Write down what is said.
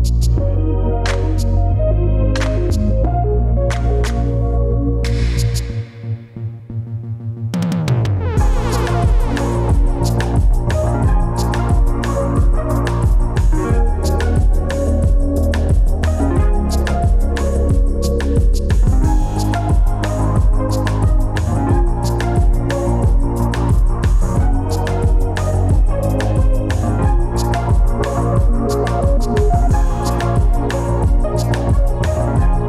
(no speech)